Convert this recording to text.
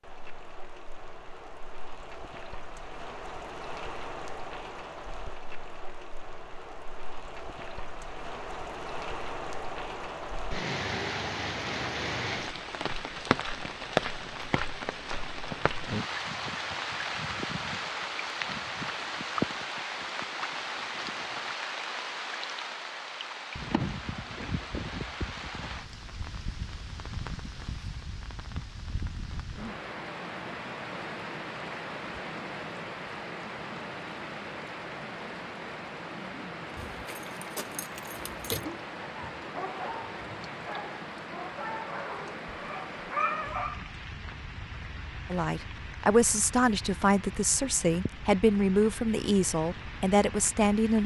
I was astonished to find that the Circe had been removed from the easel and that it was standing in